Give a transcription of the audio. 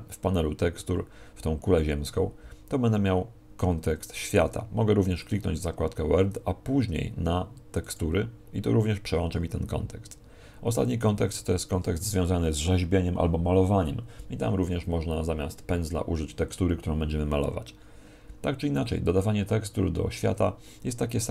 w panelu tekstur w tą kulę ziemską, to będę miał kontekst świata. Mogę również kliknąć w zakładkę Word, a później na tekstury i to również przełącza mi ten kontekst. Ostatni kontekst to jest kontekst związany z rzeźbieniem albo malowaniem i tam również można zamiast pędzla użyć tekstury, którą będziemy malować. Tak czy inaczej, dodawanie tekstur do świata jest takie